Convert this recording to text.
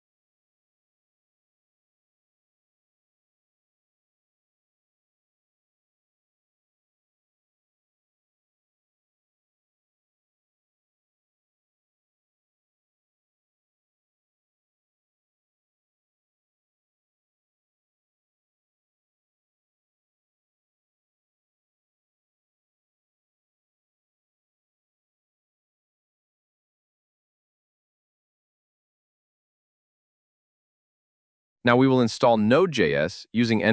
Now we will install Node.js using